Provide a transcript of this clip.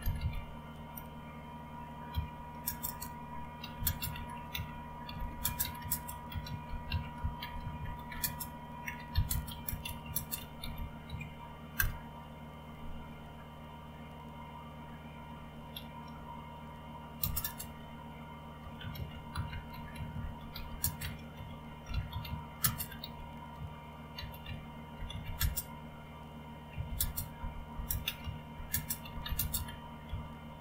(no speech)